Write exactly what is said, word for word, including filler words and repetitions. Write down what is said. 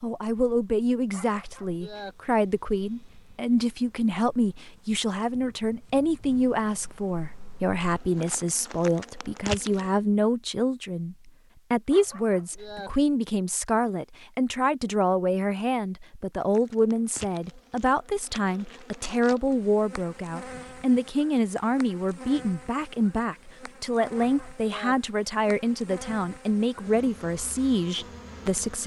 "Oh, I will obey you exactly," cried the queen. "And if you can help me, you shall have in return anything you ask for. Your happiness is spoilt because you have no children." At these words, the queen became scarlet and tried to draw away her hand, but the old woman said, "About this time, a terrible war broke out, and the king and his army were beaten back and back, till at length they had to retire into the town and make ready for a siege. The success